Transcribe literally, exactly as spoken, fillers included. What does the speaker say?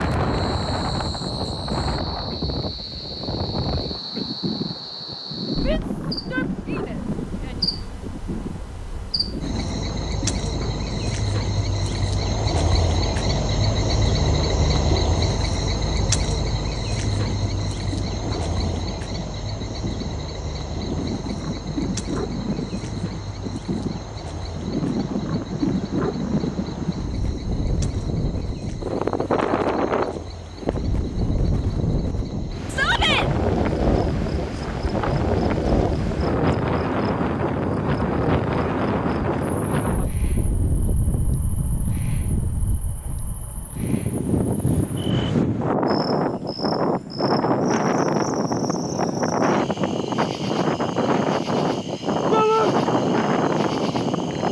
(no speech)